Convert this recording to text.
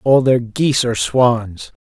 all their geese are swans.